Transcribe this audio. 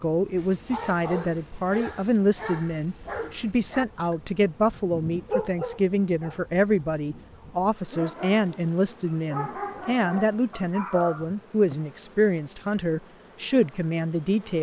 ago, it was decided that a party of enlisted men should be sent out to get buffalo meat for Thanksgiving dinner for everybody, officers and enlisted men, and that Lieutenant Baldwin, who is an experienced hunter, should command the detail.